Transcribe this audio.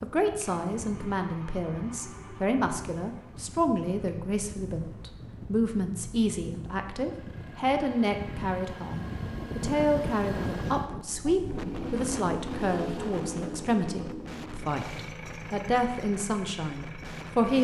Of great size and commanding appearance, very muscular, strongly though gracefully built, movements easy and active, head and neck carried high, the tail carried with an upward sweep with a slight curve towards the extremity. Fight. A death in sunshine, for he